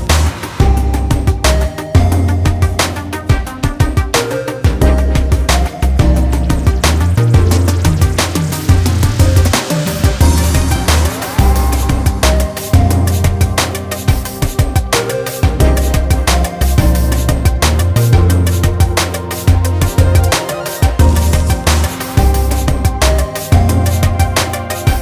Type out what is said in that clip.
(no speech)